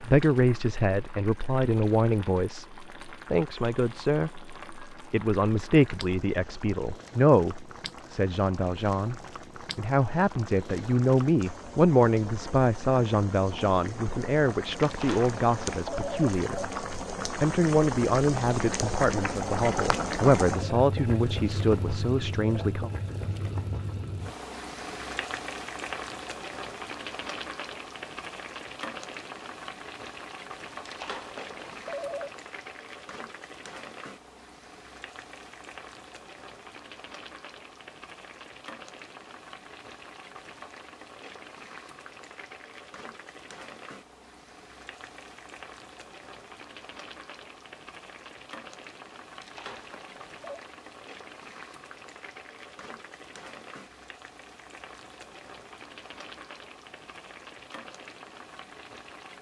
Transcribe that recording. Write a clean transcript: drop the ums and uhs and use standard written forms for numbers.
Beggar raised his head and replied in a whining voice, "Thanks, my good sir." It was unmistakably the ex-beadle. "No," said Jean Valjean. "And how happens it that you know me?" One morning the spy saw Jean Valjean with an air which struck the old gossip as peculiar, entering one of the uninhabited compartments of the hovel. However, the solitude in which he stood was so strangely comforting.